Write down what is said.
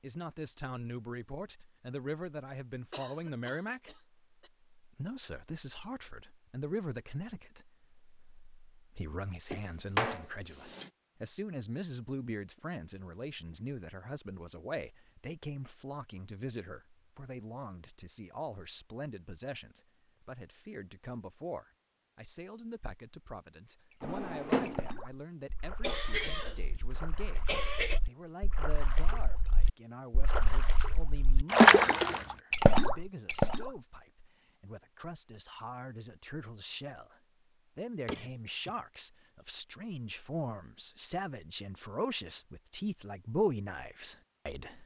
Is not this town Newburyport, and the river that I have been following the Merrimack? No, sir, this is Hartford, and the river the Connecticut. He wrung his hands and looked incredulous. As soon as Mrs. Bluebeard's friends and relations knew that her husband was away, they came flocking to visit her, for they longed to see all her splendid possessions, but had feared to come before. I sailed in the packet to Providence, and when I arrived there, I learned that every seat on the stage was engaged. They were like the Gar pike in our western rivers, only much larger, as big as a stovepipe, and with a crust as hard as a turtle's shell. Then there came sharks of strange forms, savage and ferocious, with teeth like bowie knives.